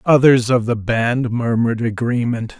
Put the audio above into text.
Others of the band murmured agreement.